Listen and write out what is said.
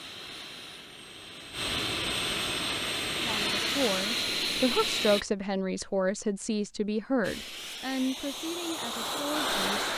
The hoof strokes of Henry's horse had ceased to be heard, and proceeding at a slow pace,